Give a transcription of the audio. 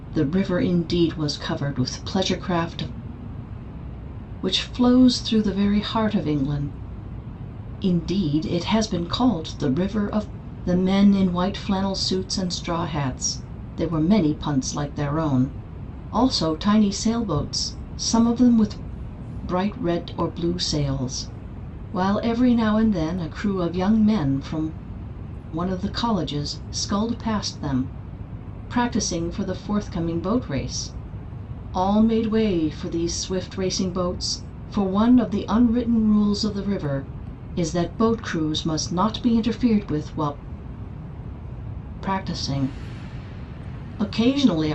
The river indeed was covered with pleasure craft, which flows through the very heart of England. Indeed, it has been called the River of the men in white flannel suits and straw hats. There were many punts like their own. Also tiny sailboats, some of them with bright red or blue sails, while every now and then a crew of young men from one of the colleges sculled past them, practicing for the forthcoming boat race. All made way for these swift racing boats, for one of the unwritten rules of the river is that boat crews must not be interfered with while practicing. Occasionally